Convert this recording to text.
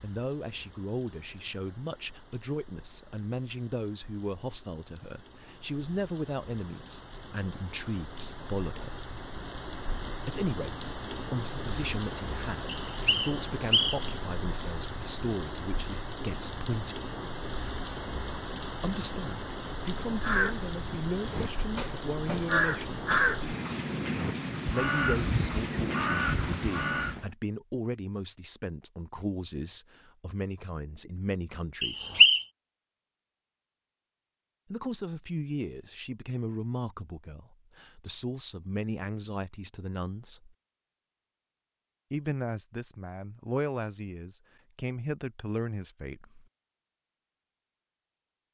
and though as she grew older she showed much adroitness in managing those who were hostile to her, she was never without enemies, and intrigues followed her. At any rate, on the supposition that he had, his thoughts began to occupy themselves with the story to which his guest pointed. Understand, if you come to me, there must be no question of worrying your relations. Lady Rose's small fortune, people deemed, had been already mostly spent on causes of many kinds in many countries. In the course of a few years, she became a remarkable girl, the source of many anxieties to the nuns. Even as this man, loyal as he is, came hither to learn his fate.